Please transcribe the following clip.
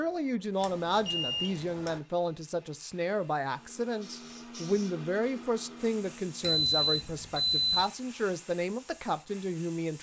Surely you do not imagine that these young men fell into such a snare by accident, when the very first thing that concerns every prospective passenger is the name of the captain to whom he